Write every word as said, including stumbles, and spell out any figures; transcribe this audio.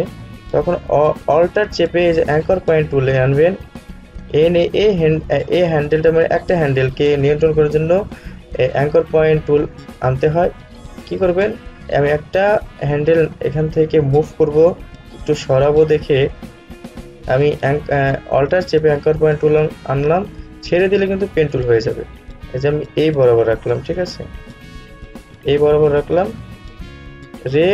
তখন অল্টার চেপে এই যে অ্যাঙ্কর পয়েন্ট টুলে আনবেন, এনে এ হ্যান্ড এ হ্যান্ডেলটা মানে একটা হ্যান্ডেলকে নিয়ন্ত্রণ করার জন্য অ্যাঙ্কর পয়েন্ট টুল আনতে হয়। কি করবেন, আমি একটা হ্যান্ডেল এখান থেকে মুভ করব, একটু সরাবো দেখে আমি অল্টার চেপে অ্যাঙ্কর পয়েন্ট টুল আনলাম, ছেড়ে দিলে কিন্তু পেন টুল হয়ে যাবে। এই যে আমি এই বরাবর রাখলাম, ঠিক আছে, এই বরাবর রাখলাম, রে